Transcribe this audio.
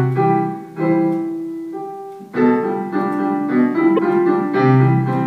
(no speech)